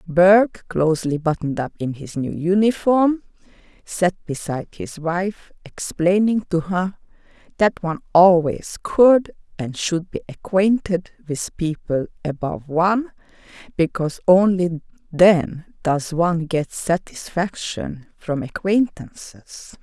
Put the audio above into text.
Burke, closely buttoned up in his new uniform, sat beside his wife, explaining to her that one always could and should be acquainted with people above one, because only then does one get satisfaction from acquaintances.